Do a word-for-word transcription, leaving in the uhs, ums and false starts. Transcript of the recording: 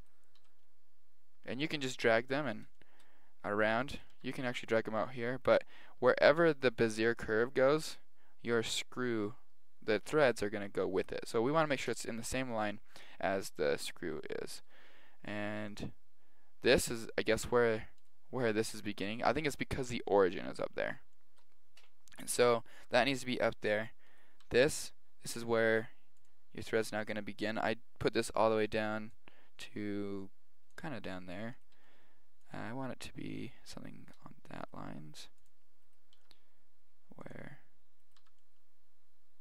And you can just drag them and around. You can actually drag them out here, but wherever the Bezier curve goes, your screw, the threads are going to go with it. So we want to make sure it's in the same line as the screw is. And this is, I guess, where where this is beginning. I think it's because the origin is up there. And so that needs to be up there. This, this is where your thread's now going to begin. I put this all the way down to kind of down there. Uh, I want it to be something on that lines where